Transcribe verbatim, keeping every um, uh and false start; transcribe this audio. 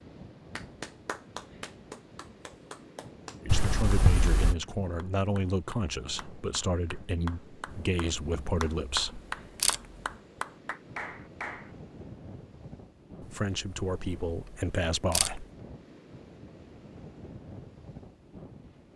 The trumpet major in his corner not only looked conscious, but started and gazed with parted lips. Friendship to our people and passed by.